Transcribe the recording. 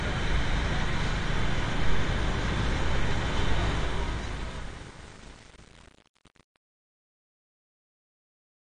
(no speech)